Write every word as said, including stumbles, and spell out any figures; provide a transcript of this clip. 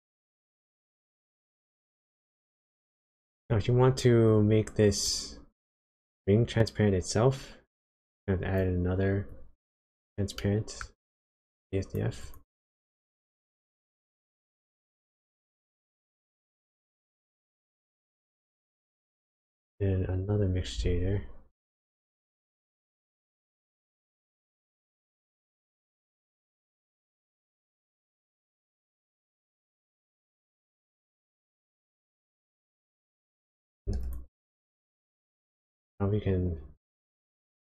Now if you want to make this ring transparent itself, I've added another transparent B S D F. And another mix shader. Now we can